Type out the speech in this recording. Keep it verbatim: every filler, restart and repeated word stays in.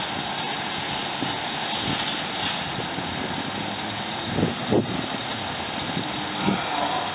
(no speech)